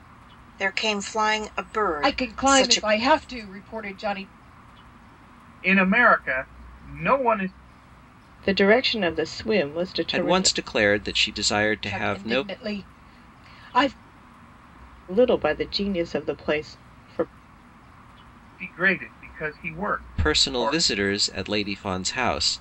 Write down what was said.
There came flying a bird. I can climb if I have to, reported Johnny. In America, no one is... The direction of the swim was determined... Had once declared that she desired to have no... Little by the genius of the place for... Degraded because he worked. Personal visitors at Lady Fawn's house.